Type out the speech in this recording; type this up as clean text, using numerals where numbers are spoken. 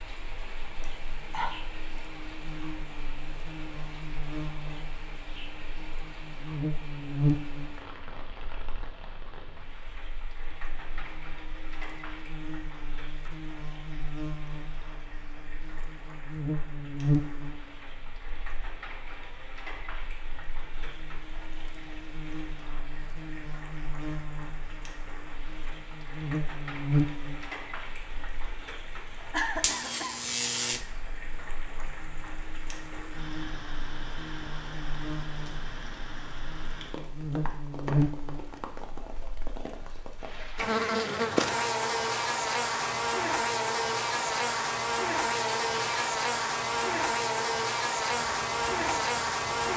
(no speech)